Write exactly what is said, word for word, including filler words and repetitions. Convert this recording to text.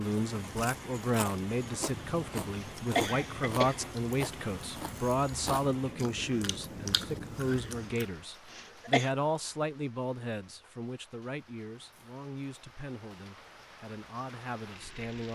pantaloons of black or brown made to sit comfortably, with white cravats and waistcoats, broad, solid-looking shoes, and thick hose or gaiters. They had all slightly bald heads, from which the right ears, long used to pen-holding, had an odd habit of standing